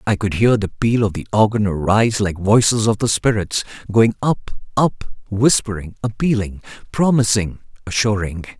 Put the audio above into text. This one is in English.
I could hear the peal of the organ arise like voices of the spirits, going up, up, whispering, appealing, promising, assuring.